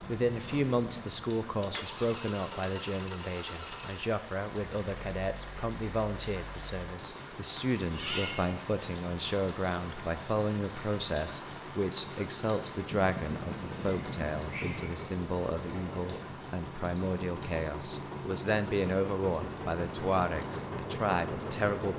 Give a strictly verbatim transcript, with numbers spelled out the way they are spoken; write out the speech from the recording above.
Within a few months the school course was broken up by the German invasion, and Joffre, with other cadets, promptly volunteered for service. The student will find footing on sure ground by following a process which exalts the dragon of the folk tale into the symbol of evil and primordial chaos. It was then being overrun by the Tuaregs, a tribe of terrible